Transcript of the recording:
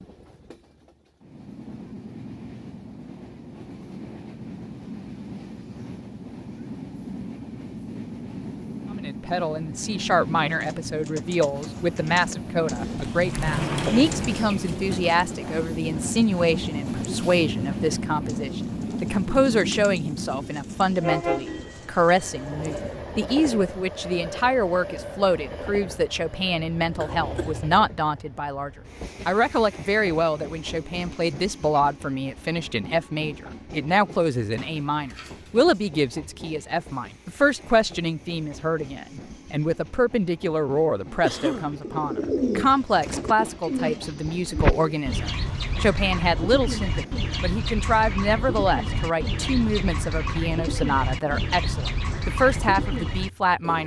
Pedal in the C-sharp minor episode reveals, with the massive coda, a great master. Meeks becomes enthusiastic over the insinuation and persuasion of this composition, the composer showing himself in a fundamentally caressing mood. The ease with which the entire work is floated proves that Chopin in mental health was not daunted by larger. I recollect very well that when Chopin played this ballade for me, it finished in F major. It now closes in A minor. Willoughby gives its key as F minor. The first questioning theme is heard again, and with a perpendicular roar, the presto comes upon us. Complex classical types of the musical organism. Chopin had little sympathy, but he contrived nevertheless to write 2 movements of a piano sonata that are excellent. The first half of the B-flat minor